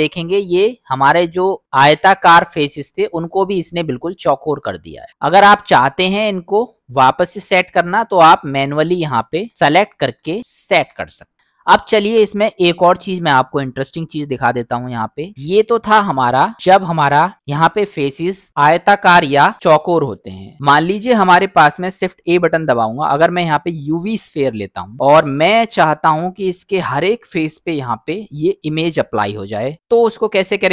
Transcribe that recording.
देखेंगे ये हमारे जो आयताकार फेसेस थे उनको भी इसने बिल्कुल चौकोर कर दिया है। अगर आप चाहते हैं इनको वापस से सेट करना तो आप मैनुअली यहाँ पे सेलेक्ट करके सेट कर सकते हैं। अब चलिए इसमें एक और चीज मैं आपको इंटरेस्टिंग चीज दिखा देता हूँ। यहाँ पे ये तो था हमारा जब हमारा यहाँ पे फेसेस आयताकार या चौकोर होते हैं। मान लीजिए हमारे पास में शिफ्ट ए बटन दबाऊंगा, अगर मैं यहाँ पे यूवी स्फीयर लेता हूँ और मैं चाहता हूँ कि इसके हर एक फेस पे यहाँ पे ये इमेज अप्लाई हो जाए, तो उसको कैसे करें